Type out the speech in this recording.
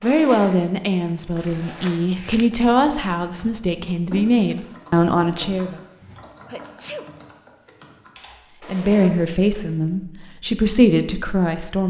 Very well then, Anne spelled with an E. Can you tell us how this mistake came to be made? Down on a chair, and burying her face in them, she proceeded to cry stormily.